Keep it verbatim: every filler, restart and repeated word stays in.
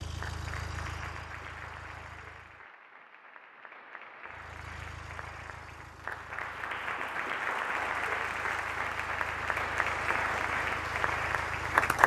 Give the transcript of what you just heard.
(no speech)